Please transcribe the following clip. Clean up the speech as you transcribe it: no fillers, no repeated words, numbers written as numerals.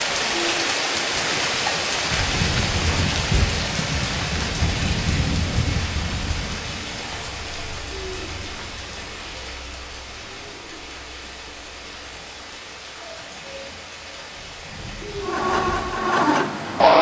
(no speech)